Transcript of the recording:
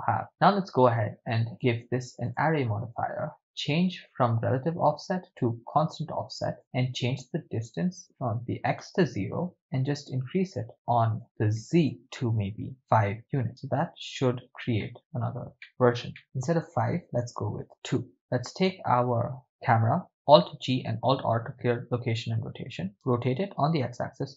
have. Now let's go ahead and give this an array modifier. Change from relative offset to constant offset and change the distance from the x to 0 and just increase it on the z to maybe 5 units. So that should create another version. Instead of 5, let's go with 2. Let's take our camera, Alt G and Alt R to clear location and rotation, rotate it on the x-axis